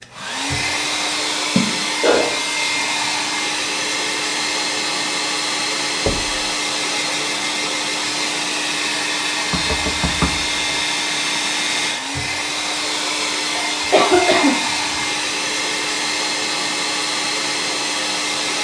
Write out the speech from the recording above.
(no speech)